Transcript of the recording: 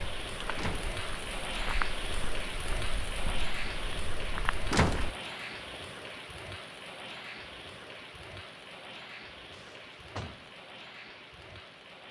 (no speech)